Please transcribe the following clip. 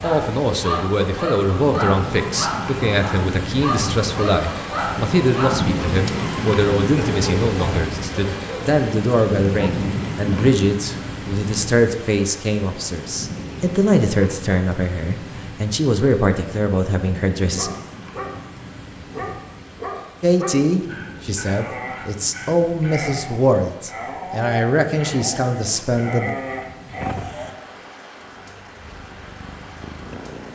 Often also the worthy fellow revolved around Fix, looking at him with a keen, distrustful eye. But he did not speak to him, for their old intimacy no longer existed. Then the doorbell rang, and Bridget, with a disturbed face, came upstairs. It delighted her to turn up her hair, and she was very particular about having her dresses. Katie, she said, it's old Mrs. Ward, and I reckon she's come to spend the